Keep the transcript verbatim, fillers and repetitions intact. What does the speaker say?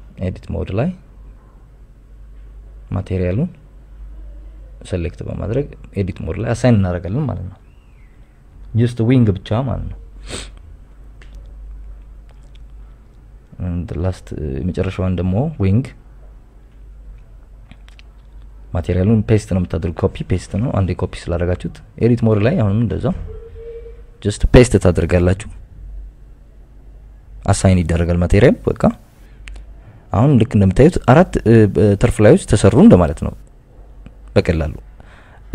ኤዲት ሞድ ላይ ማቴሪያሉን ሴሌክት በማድረግ ኤዲት ሞድ ላይ አሳይን እናደርጋለን ማለት ነው just wing ብቻ ማለት ነው and the last መጨረሻውን ደግሞ wing ማቴሪያሉን ፔስት ነው የምታደርጉ ኮፒ ፔስት ነው አንዴ ኮፒ ስላደረጋችሁት ኤዲት ሞድ ላይ አሁንም እንደዛው just paste ታደርጋላችሁ አሳይን ይደረጋል ማቴሪያል በቃ አሁን ልክ እንደምታዩት አራት ተርፍላዮች ተሰሩ እንደማለት ነው በቀላሉ